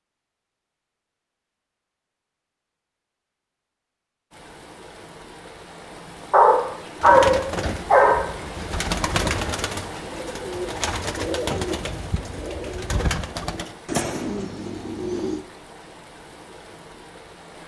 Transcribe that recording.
(no speech)